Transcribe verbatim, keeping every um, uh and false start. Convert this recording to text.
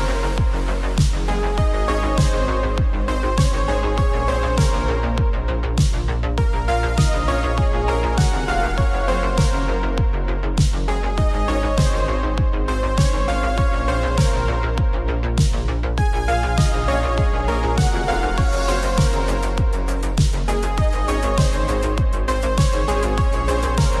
(no speech)